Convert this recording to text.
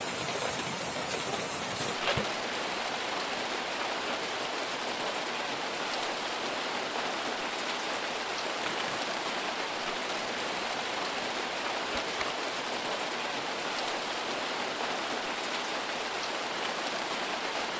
(no speech)